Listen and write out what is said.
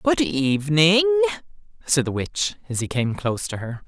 "Good evening," said the witch as he came close to her.